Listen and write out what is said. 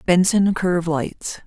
Benson curve lights.